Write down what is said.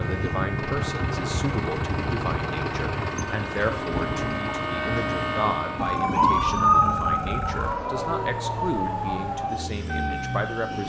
the divine persons is suitable to the divine nature, and therefore to be to the image of God by imitation of the divine nature does not exclude being to the same image by the representation